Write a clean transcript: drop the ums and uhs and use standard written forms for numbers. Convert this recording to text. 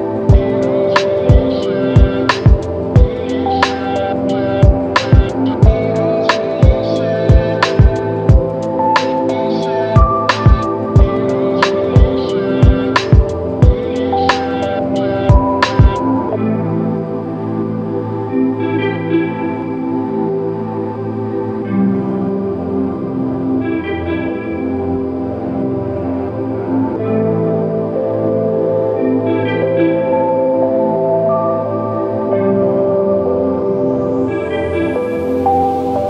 (no speech)